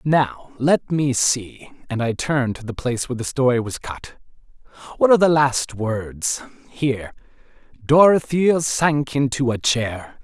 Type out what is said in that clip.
Now, let me see, and I turned to the place where the story was cut. What are the last words? Here. Dorothea sank into a chair.